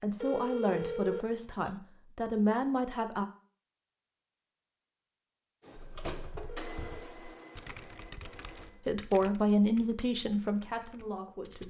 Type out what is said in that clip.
And so I learned for the first time that a man might have for by an invitation from Captain Lockwood to